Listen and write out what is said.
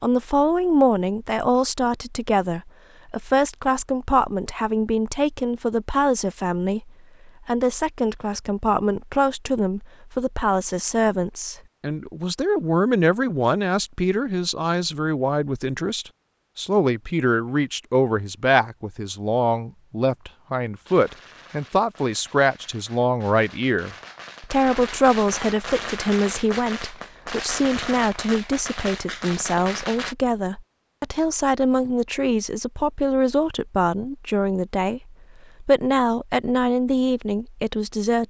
On the following morning they all started together, a first-class compartment having been taken for the Palliser family, and a second-class compartment close to them for the Palliser servants. "And was there a worm in every one?" asked Peter, his eyes very wide with interest. Slowly Peter reached over his back with his long left hind foot and thoughtfully scratched his long right ear. Terrible troubles had afflicted him as he went, which seemed now to have dissipated themselves altogether. That hillside among the trees is a popular resort at Baden during the day, but now at 9 in the evening it was deserted.